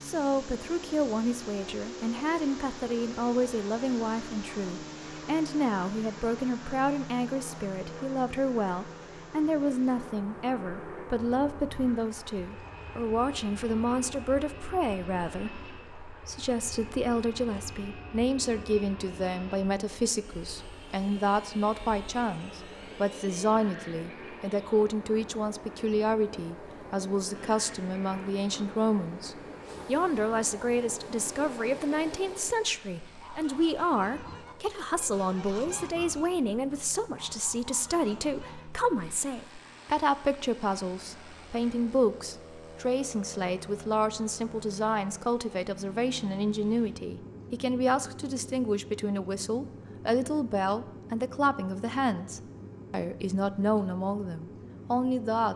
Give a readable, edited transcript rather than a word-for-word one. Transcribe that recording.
So Petruchio won his wager, and had in Catherine always a loving wife and true. And now he had broken her proud and angry spirit, he loved her well, and there was nothing, ever, but love between those two. Or watching for the monster bird of prey, rather, suggested the elder Gillespie. Names are given to them by Metaphysicus, and that not by chance, but designedly, and according to each one's peculiarity, as was the custom among the ancient Romans. Yonder lies the greatest discovery of the 19th century, and we are... Get a hustle on, boys, the day is waning, and with so much to see, to study, to... Come, I say. Cut out picture puzzles, painting books, tracing slates with large and simple designs cultivate observation and ingenuity. He can be asked to distinguish between a whistle, a little bell, and the clapping of the hands. Fire is not known among them, only that